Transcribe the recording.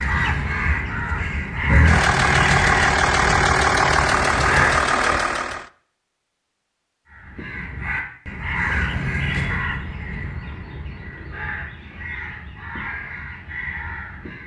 (no speech)